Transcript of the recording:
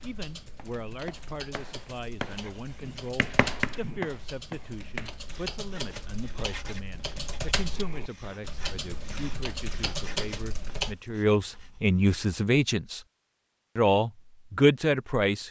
Even where a large part of the supply is under one control, the fear of substitution puts a limit on the price demand that consumers of products are their true purchasers of labor, materials, and uses of agents. After all, goods at a price